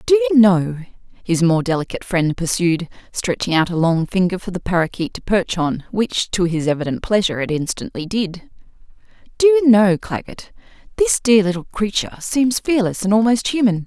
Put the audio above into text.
"Do you know," his more delicate friend pursued, stretching out a long finger for the parakeet to perch on, which, to his evident pleasure, it instantly did. "Do you know, Claggett, this dear little creature seems fearless and almost human.